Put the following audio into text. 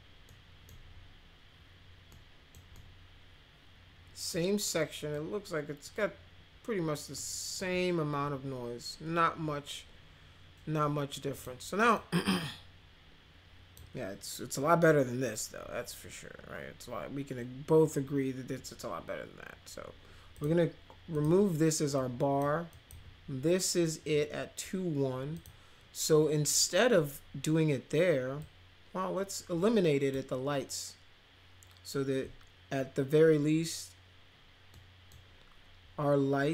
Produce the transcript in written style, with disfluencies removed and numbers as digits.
Same section. It looks like it's got pretty much the same amount of noise. Not much difference. So now, yeah, it's a lot better than this, though. That's for sure, right? It's a lot. We can both agree that it's a lot better than that. So we're gonna remove this as our bar. This is it at 2.1. So instead of doing it there, well, let's eliminate it at the lights, so that at the very least, our light